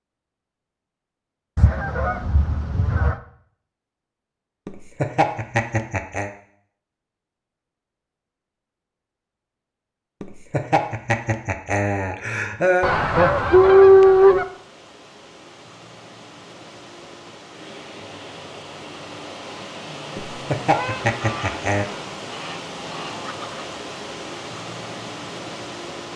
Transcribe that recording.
(no speech)